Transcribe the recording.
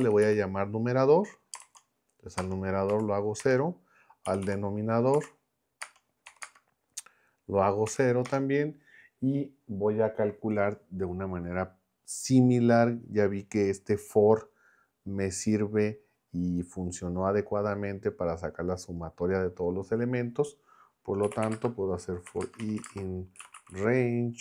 le voy a llamar numerador. Entonces al numerador lo hago 0. Al denominador lo hago 0 también. Y voy a calcular de una manera similar. Ya vi que este for me sirve y funcionó adecuadamente para sacar la sumatoria de todos los elementos. Por lo tanto, puedo hacer for i in range